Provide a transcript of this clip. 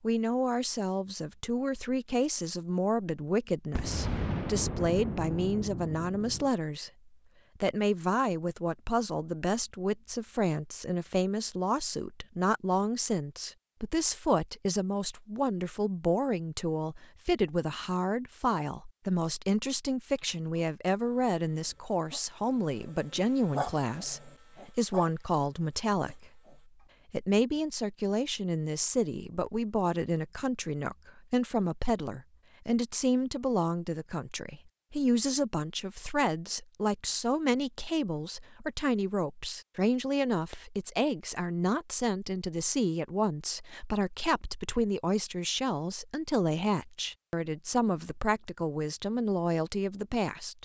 We know ourselves of 2 or 3 cases of morbid wickedness, displayed by means of anonymous letters, that may vie with what puzzled the best wits of France in a famous lawsuit not long since. But this foot is a most wonderful boring tool, fitted with a hard file, the most interesting fiction we have ever read in this coarse, homely, but genuine class is one called Metallic. It may be in circulation in this city, but we bought it in a country nook and from a peddler, and it seemed to belong to the country. He uses a bunch of threads like so many cables or tiny ropes. Strangely enough, its eggs are not sent into the sea at once, but are kept between the oyster's shells until they hatch. It some of the practical wisdom and loyalty of the past.